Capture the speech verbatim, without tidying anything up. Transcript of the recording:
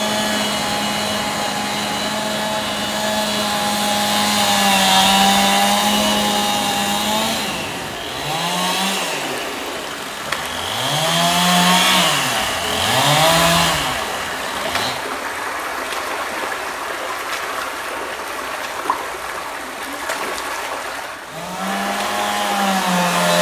(no speech)